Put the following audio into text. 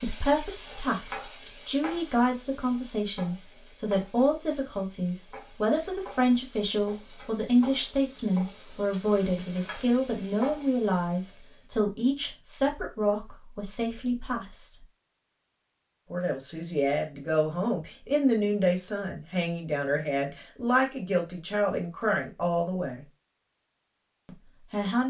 With perfect tact, Julie guides the conversation so that all difficulties, whether for the French official or the English statesman, were avoided with a skill that no one realized till each separate rock was safely passed. Poor little Susie had to go home in the noonday sun, hanging down her head like a guilty child and crying all the way. Her hand